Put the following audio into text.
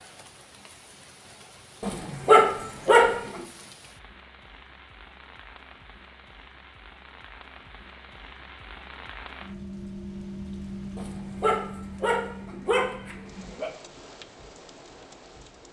(no speech)